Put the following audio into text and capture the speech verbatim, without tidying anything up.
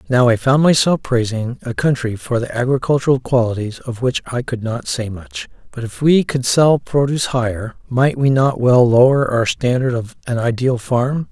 Now I found myself praising a country for the agricultural qualities of which I could not say much. But if we could sell produce higher, might we not well lower our standard of an ideal farm?